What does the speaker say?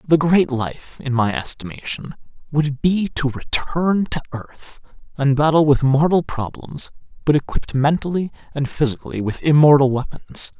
The great life, in my estimation, would be to return to Earth and battle with mortal problems, but equipped mentally and physically with immortal weapons.